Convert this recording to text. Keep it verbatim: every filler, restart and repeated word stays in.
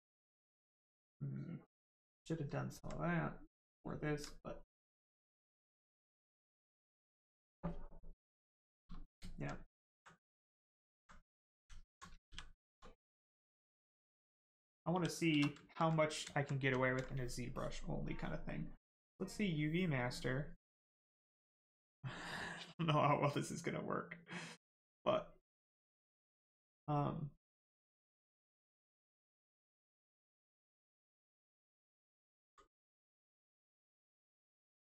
Hmm. Should have done some of that for this, but yeah. I want to see how much I can get away with in a ZBrush only kind of thing. Let's see U V Master. I don't know how well this is going to work, but um,